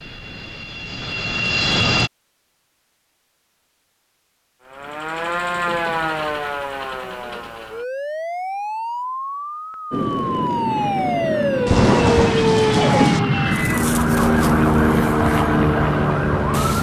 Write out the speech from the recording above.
(no speech)